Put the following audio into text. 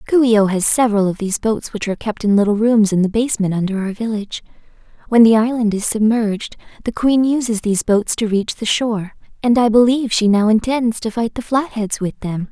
Kuio has several of these boats which are kept in little rooms in the basement under our village. When the island is submerged, the queen uses these boats to reach the shore, and I believe she now intends to fight the Flatheads with them.